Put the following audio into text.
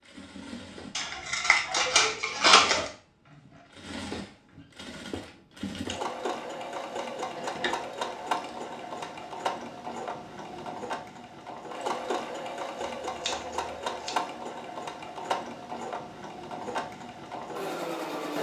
(no speech)